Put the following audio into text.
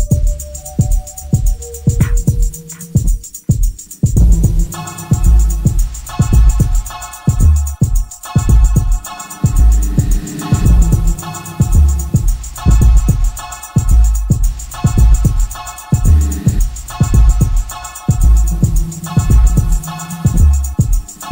(no speech)